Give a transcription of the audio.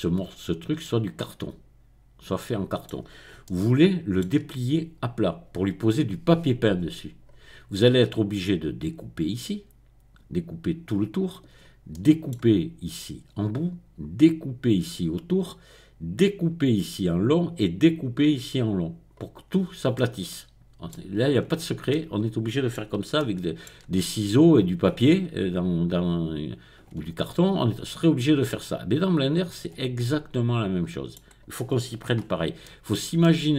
ce truc soit du carton, soit fait en carton. Vous voulez le déplier à plat pour lui poser du papier peint dessus. Vous allez être obligé de découper ici, découper tout le tour, découper ici en bout, découper ici autour, découper ici en long et découper ici en long pour que tout s'aplatisse. Là, il n'y a pas de secret, on est obligé de faire comme ça avec des ciseaux et du papier ou du carton, on serait obligé de faire ça. Mais dans Blender, c'est exactement la même chose. Il faut qu'on s'y prenne pareil. Il faut s'imaginer